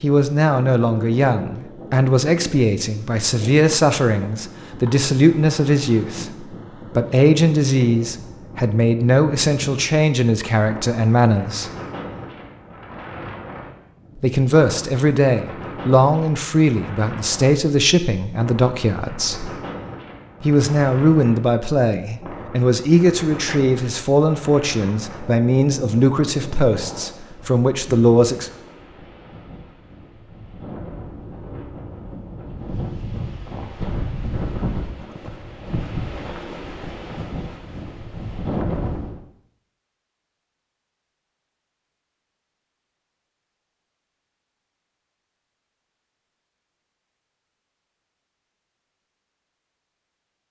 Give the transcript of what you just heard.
He was now no longer young, and was expiating by severe sufferings the dissoluteness of his youth. But age and disease had made no essential change in his character and manners. They conversed every day, long and freely, about the state of the shipping and the dockyards. He was now ruined by play, and was eager to retrieve his fallen fortunes by means of lucrative posts from which the laws